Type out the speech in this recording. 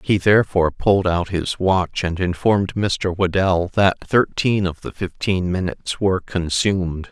He therefore pulled out his watch and informed Mr. Waddell that 13 of the 15 minutes were consumed.